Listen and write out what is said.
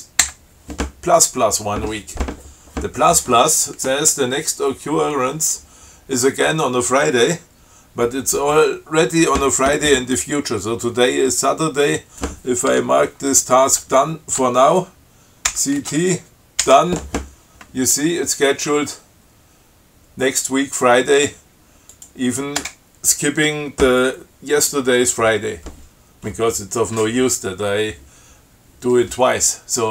++1 week. The ++ says the next occurrence is again on a Friday, but it's already on a Friday in the future. So today is Saturday. If I mark this task done for now, CT done, you see it's scheduled next week Friday, even skipping the yesterday's Friday, because it's of no use that I do it twice. So